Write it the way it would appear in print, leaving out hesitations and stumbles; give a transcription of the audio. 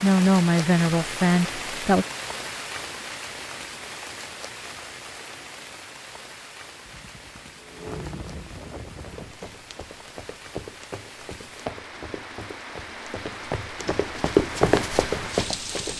No, my venerable friend.